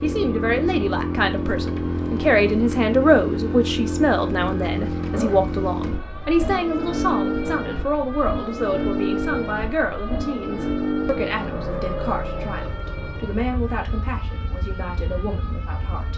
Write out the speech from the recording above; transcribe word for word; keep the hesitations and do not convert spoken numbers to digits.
He seemed a very ladylike kind of person, and carried in his hand a rose, which she smelled now and then, as he walked along, and he sang a little song that sounded for all the world as though it were being sung by a girl in her teens. The crooked atoms of Descartes triumphed. To the man without compassion was united a woman without heart.